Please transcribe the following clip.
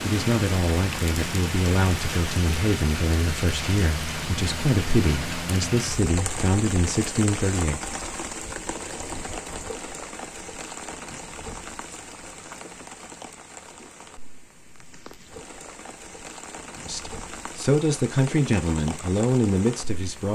It is not at all likely that you will be allowed to go to New Haven during the first year, which is quite a pity, as this city, founded in 1638, so does the country gentleman, alone in the midst of his broad